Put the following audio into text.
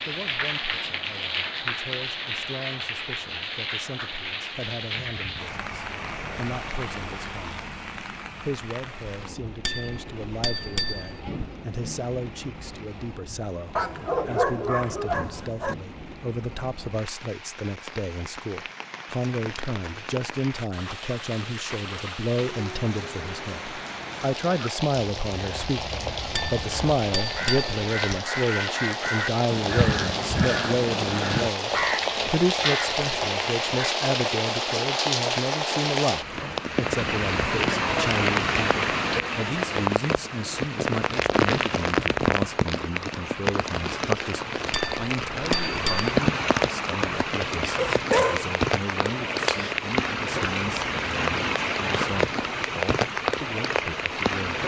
There was one person, however, who cherished a strong suspicion that the centipedes had had a hand in the business, and that person was Conrad. His red hair seemed to change to a livelier red, and his sallow cheeks to a deeper sallow, as we glanced at him stealthily over the tops of our slates the next day in school. Conway turned just in time to catch on his shoulder the blow intended for his head. I tried to smile upon her sweetly, but the smile, rippling over my swollen cheek and dying away like a sweat rolled in my nose, produced an expression of which Miss Abigail declared she had never seen a lot, except around the face of the Chinese people. For these reasons, as soon as my experience began to pass from under the control of my instructors, I entirely abandoned the study of letters, as I no longer to see any other science than the language of the sun, or the work book of the world.